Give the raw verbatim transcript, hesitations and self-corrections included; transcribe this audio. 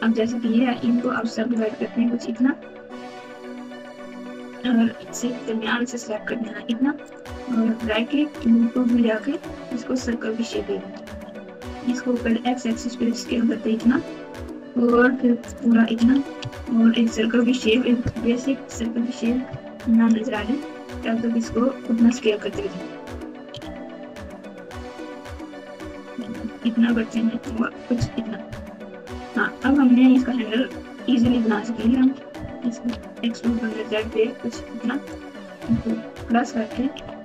अब जैसे कि ये है, इनको आप सब डिवाइड करते हैं कुछ इतना, और इसे दरमियान से सेलेक्ट कर देना इतना, और राइट क्लिक मूव में जाके इसको सर्कल की शेप देना, इसको ऊपर एक्स एक्सिस पे स्केल करते इतना, और फिर पूरा इतना, और एक सर्कल की शेप, एक बेसिक सर्कल की शेप ना नजर आ रही तब तक इसको उतना स्केल करते हैं, इतना करते हैं कुछ इतना। हाँ, अब हमने इसका हैंडल इजीली बना सकेंगे हम इसको एक्सट्रूड करने जेड पे कुछ इतना प्लस करके